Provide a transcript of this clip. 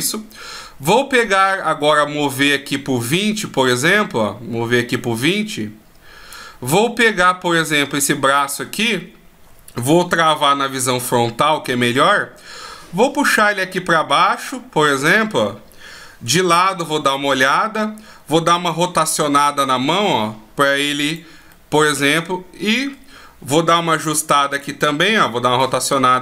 isso. Vou pegar agora, mover aqui por 20, por exemplo, ó, mover aqui por 20. Vou pegar, por exemplo, esse braço aqui, vou travar na visão frontal, que é melhor. Vou puxar ele aqui para baixo, por exemplo, ó. De lado vou dar uma olhada, vou dar uma rotacionada na mão, ó, para ele, por exemplo, e vou dar uma ajustada aqui também, ó, vou dar uma rotacionada